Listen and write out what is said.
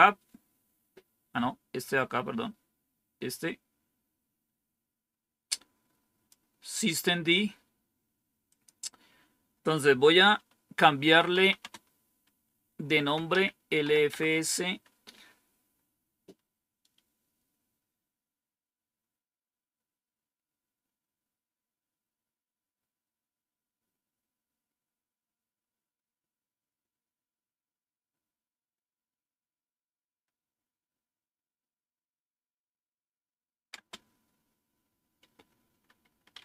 no, este de acá, perdón. systemd. Entonces voy a cambiarle de nombre LFS